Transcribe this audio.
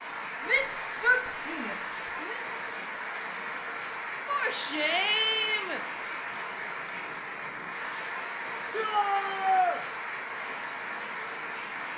Mr. Penis. For shame! Goal!